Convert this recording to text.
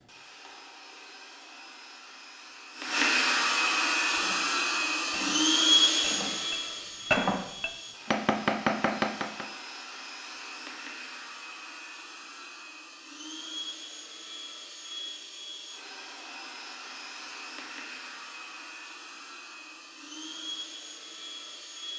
(no speech)